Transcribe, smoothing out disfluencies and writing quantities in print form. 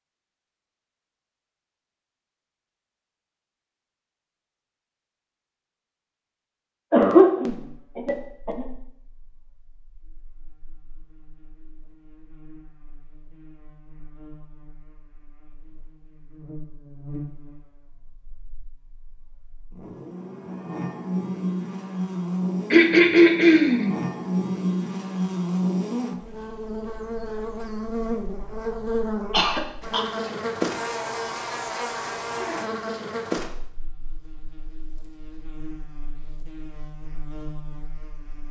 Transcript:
And